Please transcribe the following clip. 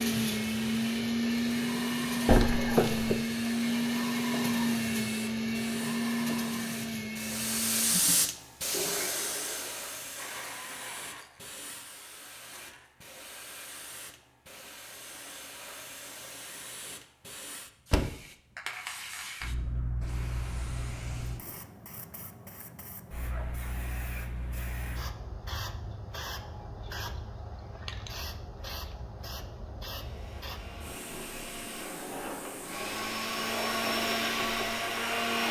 (no speech)